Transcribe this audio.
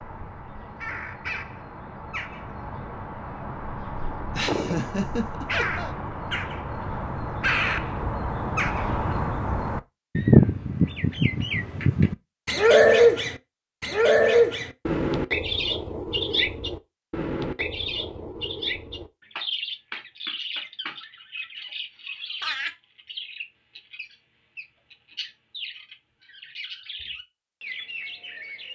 (no speech)